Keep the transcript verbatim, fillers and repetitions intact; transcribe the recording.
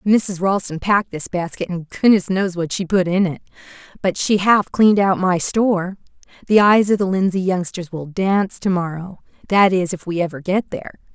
Missus Ralston packed this basket, and goodness knows what she put in it. But she half cleaned out my store. The eyes of the Lindsay youngsters will dance tomorrow. That is, if we ever get there.